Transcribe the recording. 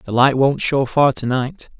The light won't show far tonight.